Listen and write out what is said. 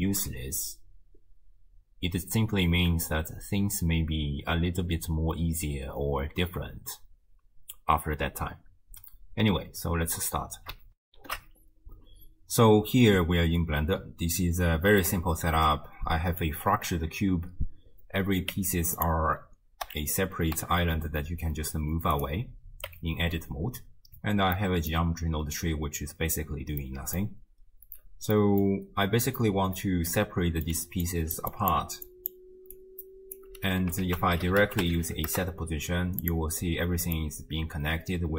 useless. It simply means that things may be a little bit more easier or different after that time. Anyway, so let's start. So here we are in Blender. This is a very simple setup. I have a fractured cube. Every pieces are a separate island that you can just move away in edit mode. And I have a geometry node tree, which is basically doing nothing. So I basically want to separate these pieces apart. And if I directly use a set position, you will see everything is being connected with